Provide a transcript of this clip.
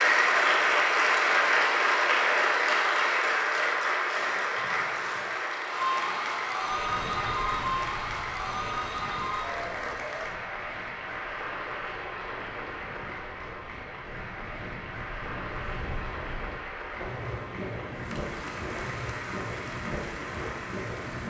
(no speech)